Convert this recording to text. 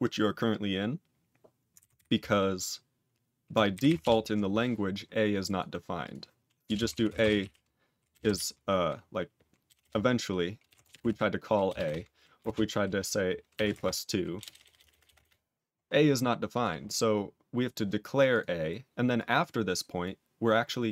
which you're currently in, because by default in the language, A is not defined. You just do A is, like, eventually, if we tried to call A, or if we tried to say A plus 2, A is not defined, so we have to declare A, and then after this point, we're actually